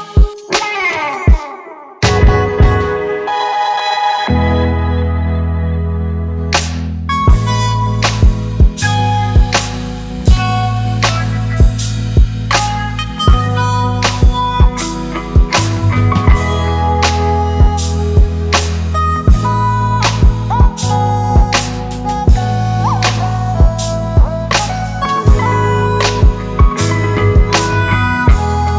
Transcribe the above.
(no speech)